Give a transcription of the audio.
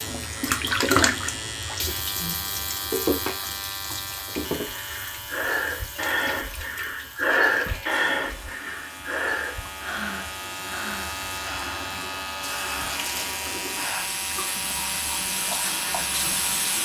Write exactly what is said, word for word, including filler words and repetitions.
(no speech)